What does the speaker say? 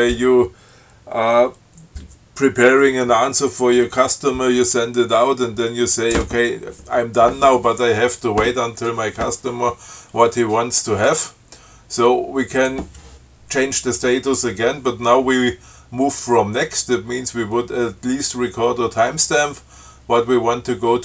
You are preparing an answer for your customer, you send it out, and then you say, okay, I'm done now, but I have to wait until my customer what he wants to have. So we can change the status again, but now we move from next. That means we would at least record a timestamp what we want to go